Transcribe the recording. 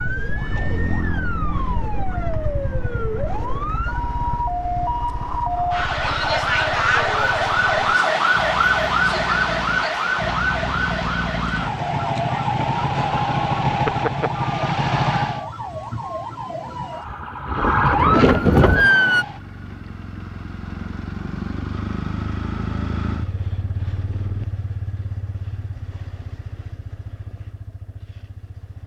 (no speech)